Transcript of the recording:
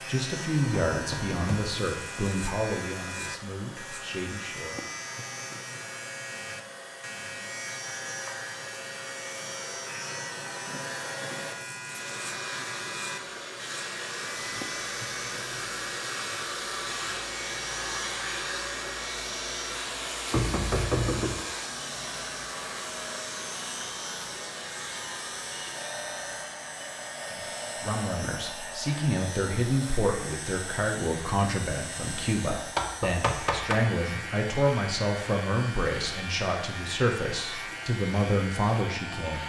just a few yards beyond the surf, doing poly on the smooth, shady shore. Rum runners, seeking out their hidden port with their cargo of contraband from Cuba. Then, strangling, I tore myself from her embrace and shot to the surface. To the mother and father she came,